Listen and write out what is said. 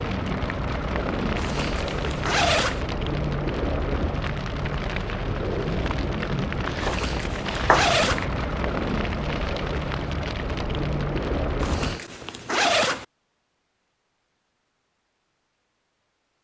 (no speech)